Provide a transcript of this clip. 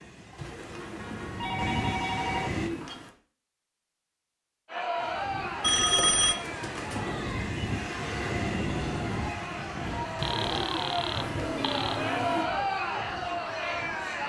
(no speech)